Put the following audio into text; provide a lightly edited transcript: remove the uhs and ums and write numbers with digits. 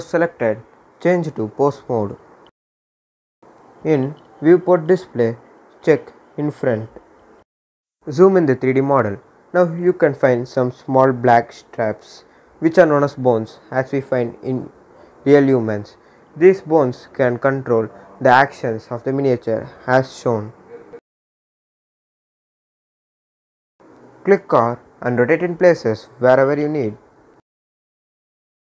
selected, change to pose mode. In viewport display, check in front. Zoom in the 3D model. Now you can find some small black straps which are known as bones, as we find in real humans. These bones can control the actions of the miniature as shown. Click on and rotate in places wherever you need.